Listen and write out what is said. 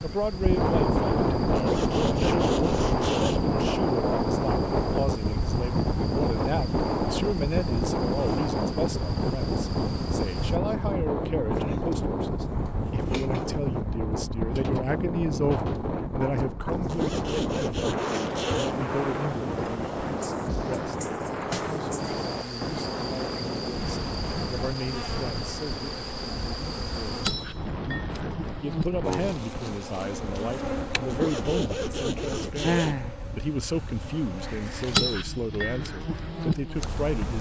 A broad ray of light fell on him. Monsieur was sure upon his luck, pausing in his labor to be more than that. Monsieur Manette is, for all reasons, best known friends. Say, shall I hire a carriage and post horses?" "If when I tell you, dearest dear, that your agony is over, and that I have come here to get rid of you, to let me go to England where you will peacefully rest. How so, child? You used to love me immensely, and have remained friends so good to me that even the very..." He had put up a hand between his eyes and the light, and the very bone of it seemed transparent. But he was so confused, and so very slow to answer, that they took fright at his